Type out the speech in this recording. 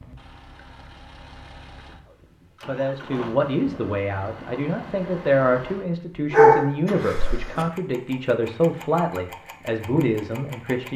But as to what is the way out, I do not think that there are two institutions in the universe which contradict each other so flatly as Buddhism and Christianity.